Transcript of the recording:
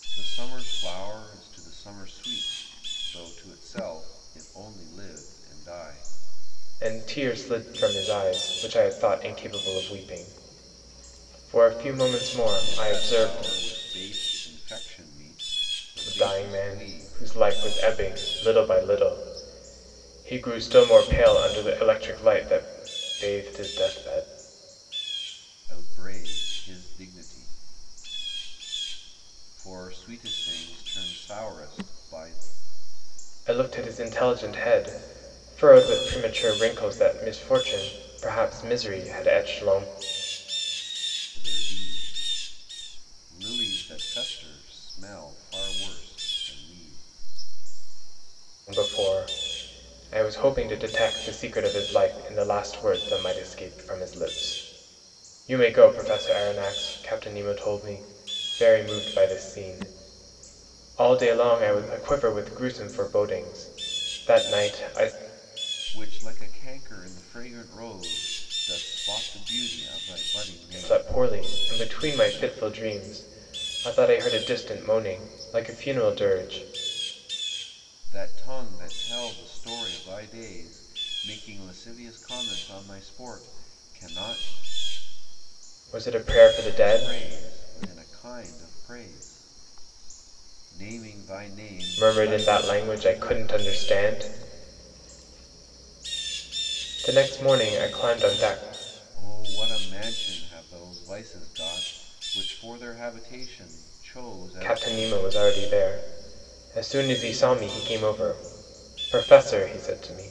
The summer's flower is to the summer sweet, though to itself it only live and die. And tears slid from his eyes, which I had thought incapable of weeping. For a few moments more I observed the dying man, whose life was ebbing little by little. He grew still more pale under the electric light that bathed his deathbed. Outbraved his dignity. For sweetest things turn sourest by... I looked at his intelligent head, furrowed with premature wrinkles that misfortune, perhaps misery, had etched long. Lilies that fester smell far worse than weeds. Before, I was hoping to detect the secret of his life in the last words that might escape from his lips. "You may go, Professor Aronnax," Captain Nemo told me, very moved by this scene. All day long I was aquiver with gruesome forebodings. That night which like a canker in the fragrant rose doth spot the beauty of thy budding name. I slept poorly, and between my fitful dreams I thought I heard a distant moaning, like a funeral dirge. That tongue that tells the story of thy days, making lascivious comments on thy sport, cannot... Was it a prayer for the dead? Praise within a kind of praise. Naming thy name... Murmured in that language I couldn't understand. The next morning I climbed on deck. Oh, what a mansion have those vices got, which for their habitation chose... Captain Nemo was already there. As soon as he saw me, he came over. "Professor," he said to me,